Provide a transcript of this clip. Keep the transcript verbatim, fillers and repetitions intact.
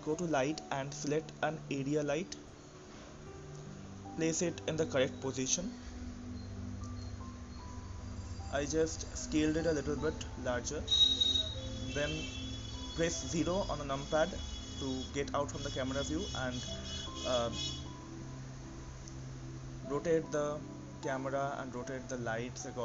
Go to light and select an area light. Place it in the correct position. I just scaled it a little bit larger. Then press zero on the numpad to get out from the camera view and uh, rotate the camera and rotate the lights accordingly.